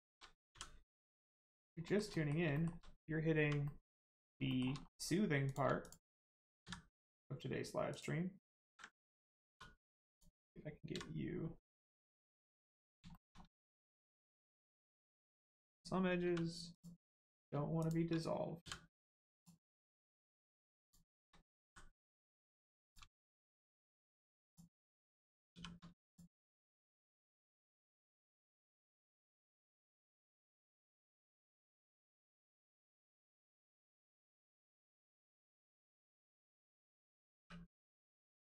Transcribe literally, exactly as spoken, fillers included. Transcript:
If you're just tuning in, you're hitting the soothing part of today's live stream. If I can get you some edges don't want to be dissolved.